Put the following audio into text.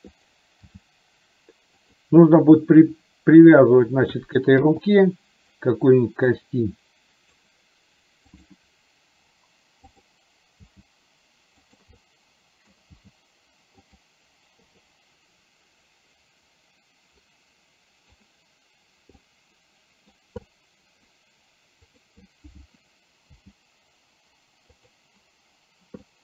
Нужно будет привязывать, значит, к этой руке какой-нибудь кости.